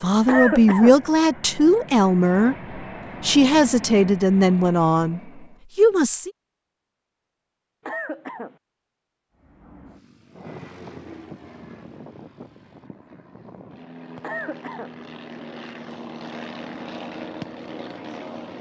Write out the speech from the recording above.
Father will be real glad too, Elmer." She hesitated and then went on. "You must see."